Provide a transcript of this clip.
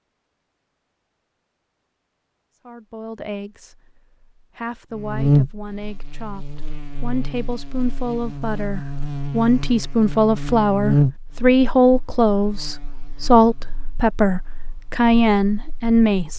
Hard-boiled eggs. Half the white of 1 egg chopped. 1 tablespoonful of butter. 1 teaspoonful of flour. 3 whole cloves. Salt, pepper, cayenne, and mace.